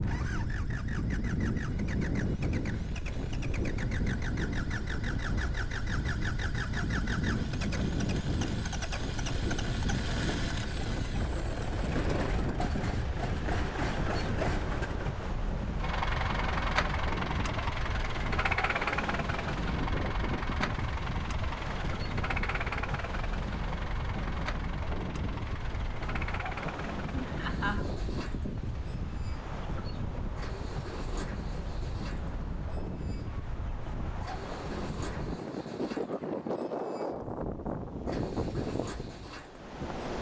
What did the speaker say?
(no speech)